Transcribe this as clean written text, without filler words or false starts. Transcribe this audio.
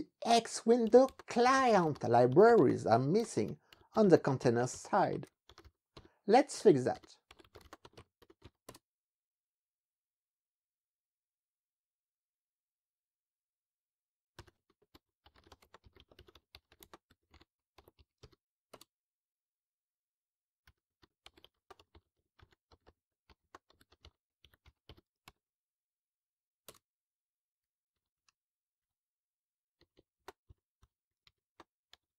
X window client libraries are missing on the container side. Let's fix that.